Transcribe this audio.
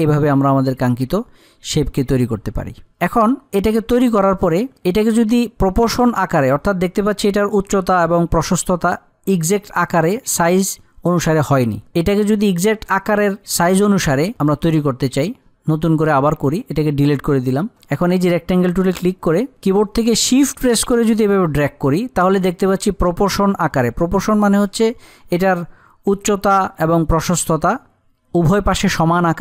এভাবে আমরা আমাদের কাঙ্ক্ষিত শেপকে তৈরি করতে পারি। এখন এটাকে তৈরি করার পরে এটাকে যদি প্রপোর্শন আকারে, অর্থাৎ দেখতে পাচ্ছি এটার উচ্চতা এবং প্রশস্ততা এক্সাক্ট আকারে সাইজ অনুসারে হয়নি, এটাকে যদি এক্সাক্ট আকারের সাইজ অনুসারে আমরা তৈরি করতে চাই, নতুন করে আবার করি, এটাকে ডিলিট করে দিলাম। এখন এই যে রেক্ট্যাঙ্গেল টুলে ক্লিক করে কিবোর্ড থেকে শিফট প্রেস করে যদি এভাবে ড্র্যাগ করি তাহলে দেখতে পাচ্ছি প্রপোর্শন আকারে। প্রপোর্শন মানে হচ্ছে এটার উচ্চতা এবং প্রশস্ততা উভয় পাশে সমান আকারে